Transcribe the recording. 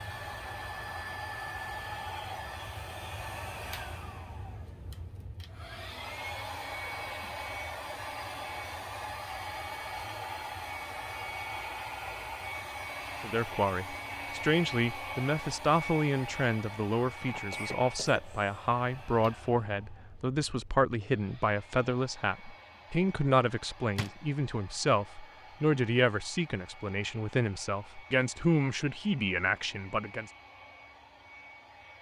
Their quarry. Strangely, the Mephistophelian trend of the lower features was offset by a high, broad forehead, though this was partly hidden by a featherless hat. Cain could not have explained, even to himself, nor did he ever seek an explanation within himself. Against whom should he be in action but against